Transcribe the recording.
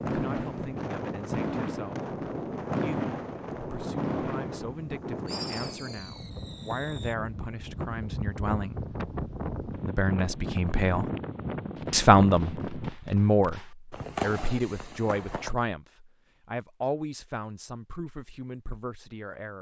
could not help thinking of it and saying to herself, "You, who pursue crime so vindictively, answer now. Why are there unpunished crimes in your dwelling?" The Baroness became pale. "I found them, and more. I repeat it with joy, with triumph. I have always found some proof of human perversity or error.